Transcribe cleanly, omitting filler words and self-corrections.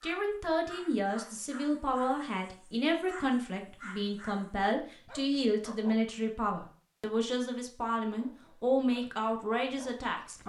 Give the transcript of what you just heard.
During 13 years, the civil power had, in every conflict, been compelled to yield to the military power. The wishes of his parliament or make outrageous attacks